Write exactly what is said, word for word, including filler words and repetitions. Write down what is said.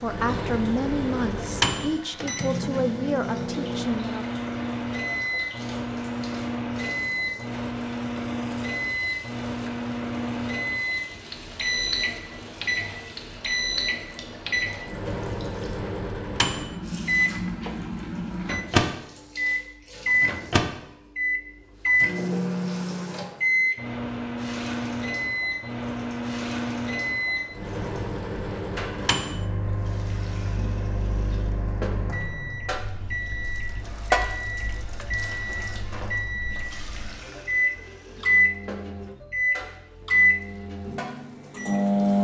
For after many months, each equal to a year of teaching,